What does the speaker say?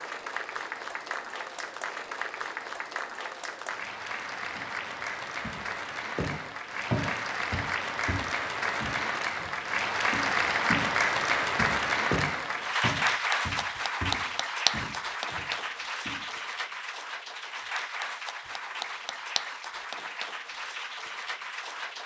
(no speech)